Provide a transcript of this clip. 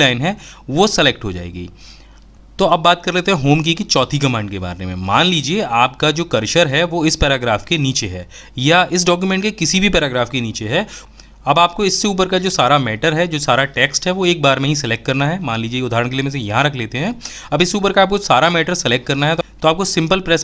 Line है वो select हो जाएगी। तो अब बात कर लेते हैं होम की चौथी कमांड के बारे में। मान लीजिए आपका जो कर्सर है वो इस पैराग्राफ के नीचे है या इस डॉक्यूमेंट के किसी भी पैराग्राफ के नीचे है। अब आपको इससे ऊपर का जो सारा मैटर है, जो सारा टेक्स्ट है, वो एक बार में ही सेलेक्ट करना है। मान लीजिए उदाहरण के लिए मैं यहाँ रख लेते हैं। अब इससे ऊपर का आपको सारा मैटर सेलेक्ट करना है तो आपको सिंपल प्रेस